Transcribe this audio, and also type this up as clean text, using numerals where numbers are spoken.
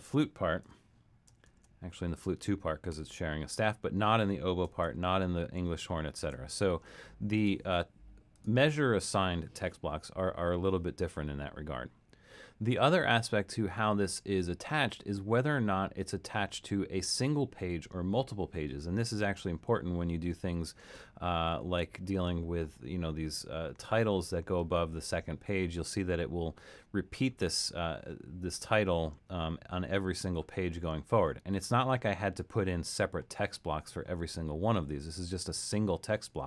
flute part, actually in the flute 2 part because it's sharing a staff, but not in the oboe part, not in the English horn, etc. So the measure assigned text blocks are a little bit different in that regard. The other aspect to how this is attached is whether or not it's attached to a single page or multiple pages. And this is actually important when you do things like dealing with, you know, these titles that go above the second page. You'll see that it will repeat this this title on every single page going forward. And it's not like I had to put in separate text blocks for every single one of these. This is just a single text block.